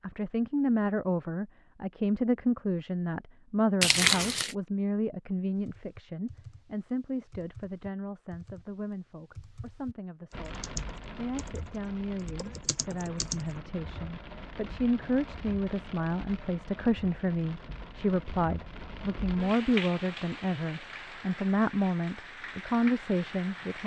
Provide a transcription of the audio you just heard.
After thinking the matter over, I came to the conclusion that Mother of the House was merely a convenient fiction and simply stood for the general sense of the womenfolk, or something of the sort. "May I sit down near you?" said I with some hesitation. But she encouraged me with a smile and placed a cushion for me. She replied, looking more bewildered than ever, and from that moment the conversation, which